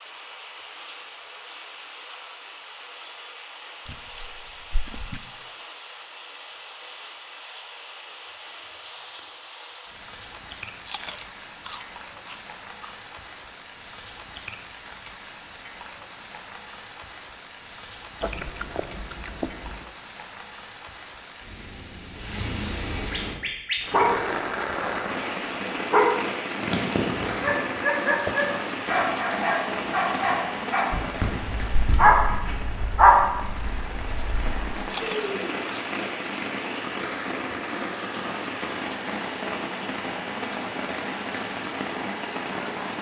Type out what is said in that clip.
(no speech)